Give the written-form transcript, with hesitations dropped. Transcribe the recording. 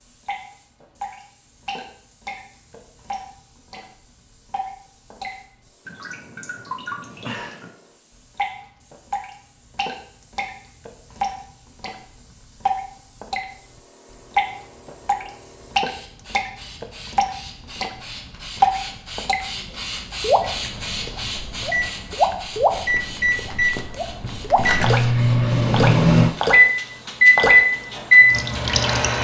(no speech)